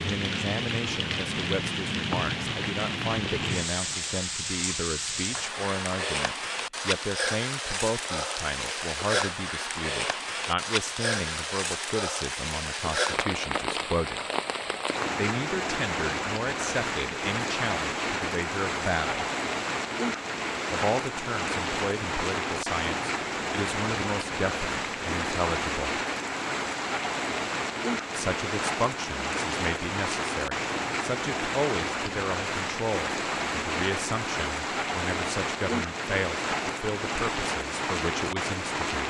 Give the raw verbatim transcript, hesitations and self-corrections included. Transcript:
In an examination, Mister Webster's remarks, I do not find that he announces them to be either a speech or an argument, yet their claim to both these titles will hardly be disputed, notwithstanding the verbal criticism on the Constitution just quoted. They neither tendered nor accepted any challenge to the wager of battle. Of all the terms employed in political science, it is one of the most definite and intelligible. Such of its functions as may be necessary, subject always to their own control, and the reassumption whenever such government fails to fulfill the purposes for which it was instituted.